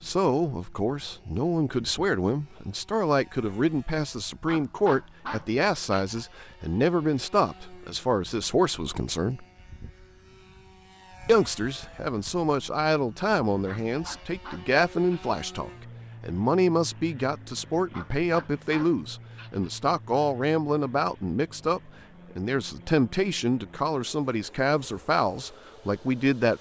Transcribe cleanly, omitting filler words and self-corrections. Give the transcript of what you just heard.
So, of course, no one could swear to him, and Starlight could have ridden past the Supreme Court at the ass sizes and never been stopped, as far as this horse was concerned. Youngsters, having so much idle time on their hands, take to gaffing and flash talk, and money must be got to sport and pay up if they lose, and the stock all rambling about and mixed up, and there's the temptation to collar somebody's calves or fowls, like we did that